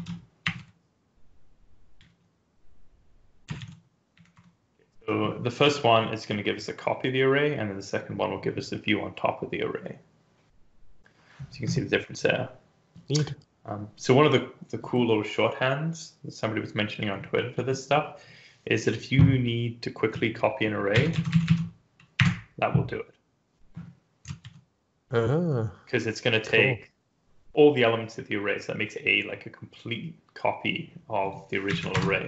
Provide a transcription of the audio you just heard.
So the first one is going to give us a copy of the array, and then the second one will give us a view on top of the array. So you can see the difference there. Neat. So one of the cool little shorthands that somebody was mentioning on Twitter for this stuff is that if you need to quickly copy an array, that will do it. Because it's going to take all the elements of the array. So that makes A like a complete copy of the original array.